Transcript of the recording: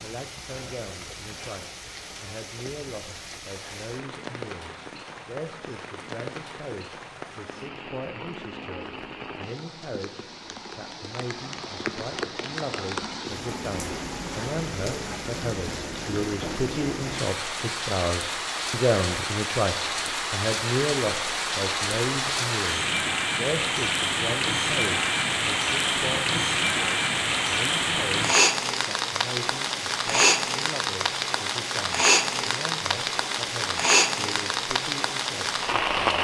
The lad turned round in his front and had near lost both nose and ears. There stood the splendid carriage with 6 white horses to it, and in the carriage sat the maiden as bright and lovely as the sun, and round her the feathers, who were as pretty and soft as flowers. Down in the trice, and had near lost both nose and ears. There stood the splendid carriage with 6 white horses to it, and in the carriage sat the maiden as bright and lovely as the sun, and round her the feathers, who were as pretty and soft as flowers.